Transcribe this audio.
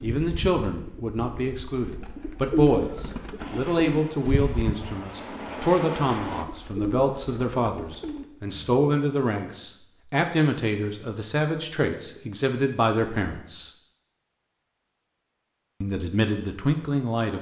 Even the children would not be excluded, but boys, little able to wield the instruments, tore the tomahawks from the belts of their fathers and stole into the ranks, apt imitators of the savage traits exhibited by their parents. That admitted the twinkling light of